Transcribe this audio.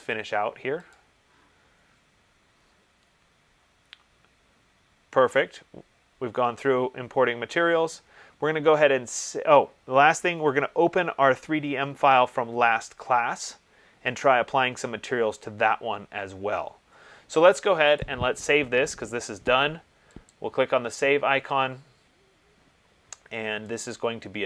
finish out here. Perfect. We've gone through importing materials. We're going to go ahead and, the last thing, we're going to open our 3DM file from last class and try applying some materials to that one as well. So let's go ahead and let's save this because this is done. We'll click on the save icon, and this is going to be